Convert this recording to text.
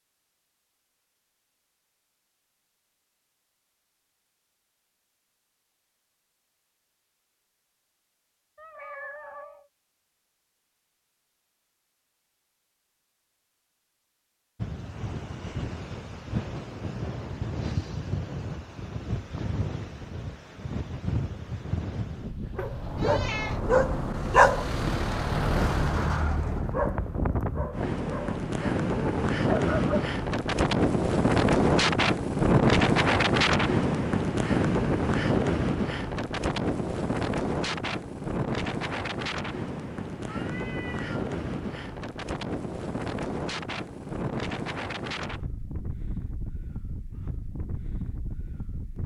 (no speech)